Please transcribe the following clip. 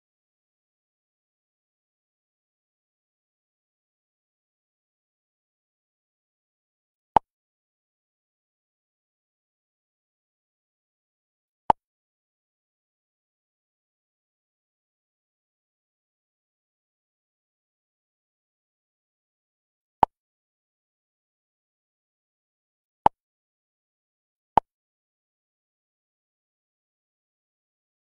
(no speech)